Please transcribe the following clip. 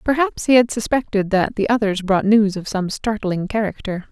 Perhaps he had suspected that the others brought news of some startling character.